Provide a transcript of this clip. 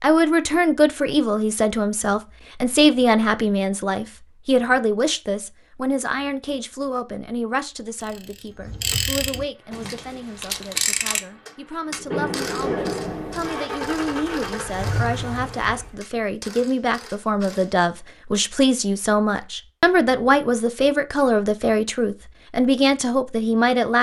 I would return good for evil, he said to himself, and save the unhappy man's life. He had hardly wished this when his iron cage flew open and he rushed to the side of the keeper, who was awake and was defending himself against the tiger. You promised to love me always. Tell me that you really mean what you said, or I shall have to ask the fairy to give me back the form of the dove, which pleased you so much. He remembered that white was the favorite color of the fairy Truth, and began to hope that he might at last